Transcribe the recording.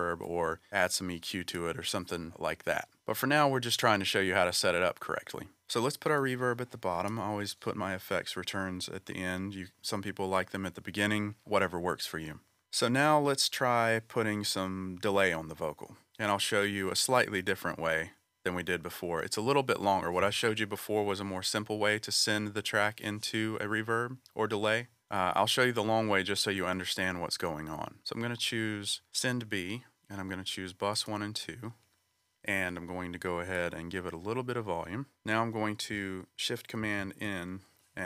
reverb or add some EQ to it or something like that. But for now, we're just trying to show you how to set it up correctly. So let's put our reverb at the bottom. I always put my effects returns at the end. Some people like them at the beginning, whatever works for you. So now let's try putting some delay on the vocal. And I'll show you a slightly different way than we did before. It's a little bit longer. What I showed you before was a more simple way to send the track into a reverb or delay. I'll show you the long way just so you understand what's going on. So I'm going to choose Send B, and I'm going to choose bus 1 and 2. And I'm going to go ahead and give it a little bit of volume. Now I'm going to Shift Command N